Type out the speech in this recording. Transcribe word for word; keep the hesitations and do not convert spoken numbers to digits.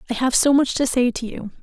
I have so much to say to you.